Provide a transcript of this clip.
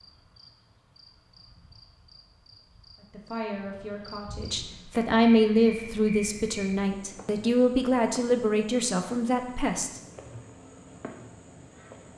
at the fire of your cottage, that I may live through this bitter night, that you will be glad to liberate yourself from that pest.